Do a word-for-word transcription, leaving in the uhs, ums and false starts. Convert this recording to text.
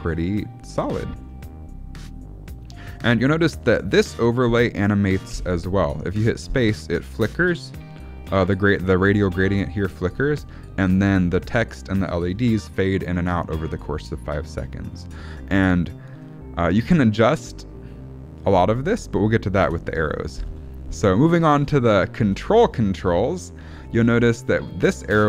pretty solid. And you'll notice that this overlay animates as well. If you hit space, it flickers. Uh, the, gra the radial gradient here flickers, and then the text and the L E Ds fade in and out over the course of five seconds. And uh, you can adjust a lot of this, but we'll get to that with the arrows. So moving on to the control controls, you'll notice that this arrow